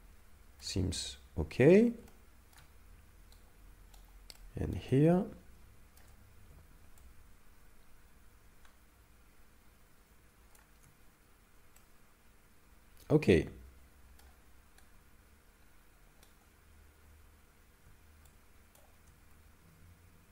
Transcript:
Seems okay. And here. Okay.